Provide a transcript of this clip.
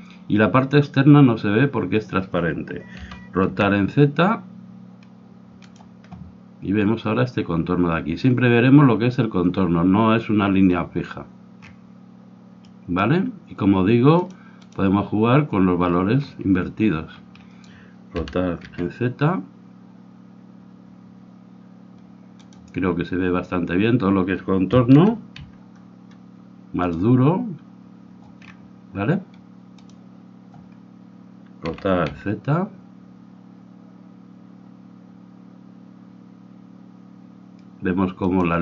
y la parte externa no se ve porque es transparente. Rotar en Z y vemos ahora este contorno de aquí. Siempre veremos lo que es el contorno, no es una línea fija, ¿vale? Y como digo, podemos jugar con los valores invertidos. Rotar en Z. Creo que se ve bastante bien todo lo que es contorno. Más duro, ¿vale? Rotar Z. Vemos como la